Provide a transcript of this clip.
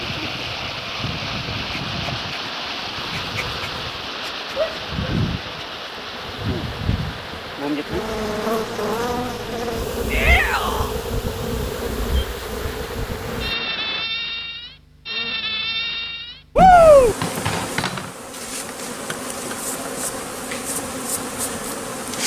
Lanjut.